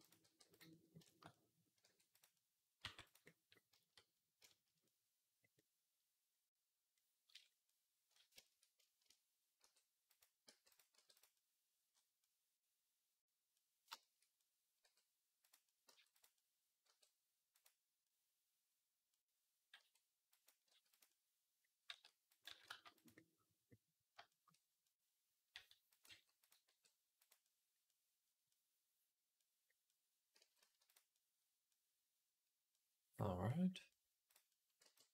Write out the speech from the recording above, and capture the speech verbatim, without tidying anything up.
All right.